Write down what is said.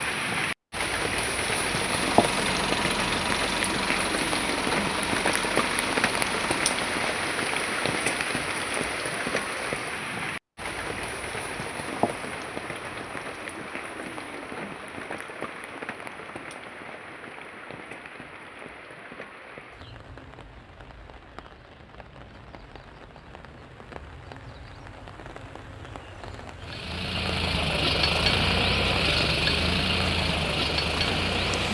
(no speech)